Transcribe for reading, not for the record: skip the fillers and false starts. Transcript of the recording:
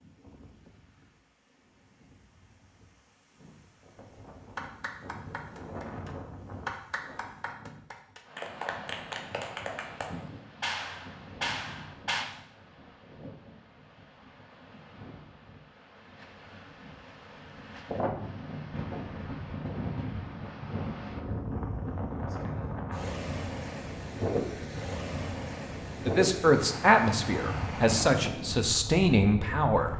This Earth's atmosphere has such sustaining power.